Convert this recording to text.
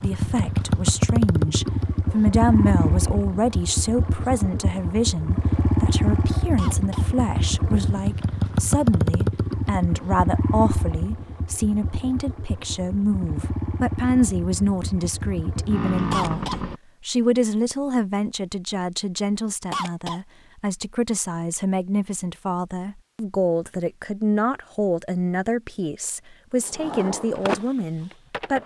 The effect was strange, for Madame Mel was already so present to her vision that her appearance in the flesh was like suddenly, and rather awfully, seeing a painted picture move. But Pansy was not indiscreet, even in thought. She would as little have ventured to judge her gentle stepmother as to criticize her magnificent father. Gold that it could not hold another piece was taken to the old woman. But